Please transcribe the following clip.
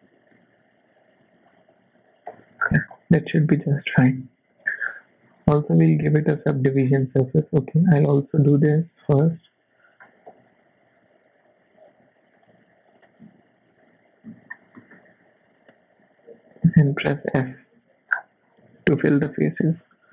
Okay, that should be just fine. Also, we'll give it a subdivision surface. Okay, I'll also do this first. And press F to fill the faces.